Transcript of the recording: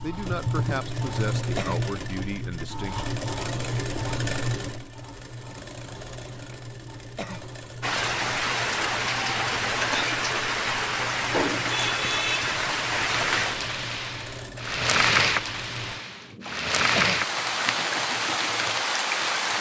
They do not perhaps possess the outward beauty and distinction.